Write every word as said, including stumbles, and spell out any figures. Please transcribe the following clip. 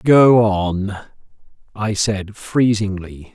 Go on, I said freezingly.